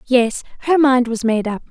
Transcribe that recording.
Yes, her mind was made up.